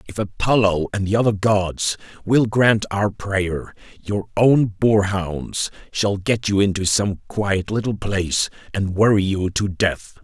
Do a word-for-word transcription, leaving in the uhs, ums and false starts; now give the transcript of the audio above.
If Apollo and the other gods will grant our prayer, your own boarhounds shall get you into some quiet little place and worry you to death.